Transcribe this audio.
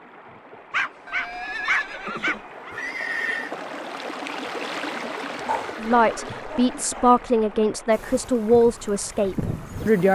Light beat sparkling against their crystal walls to escape. Rudyard